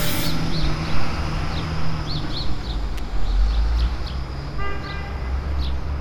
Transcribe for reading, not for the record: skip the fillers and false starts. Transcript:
(no speech)